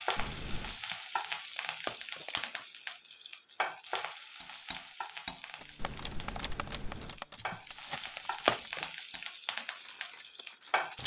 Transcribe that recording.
(no speech)